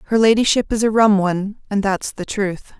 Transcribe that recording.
Her ladyship is a rum one, and that's the truth.